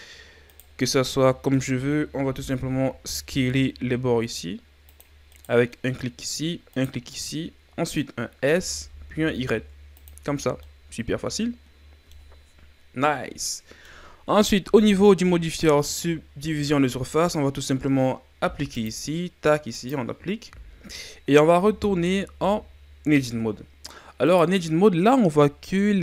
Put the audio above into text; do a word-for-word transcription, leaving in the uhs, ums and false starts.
que ça soit comme je veux. On va tout simplement scaler les bords ici avec un clic ici, un clic ici, ensuite un S, puis un Y. Comme ça, super facile. Nice. Ensuite, au niveau du modifier subdivision de surface, on va tout simplement appliquer ici, tac, ici, on applique. Et on va retourner en Edit Mode. Alors en Edit Mode, là, on voit que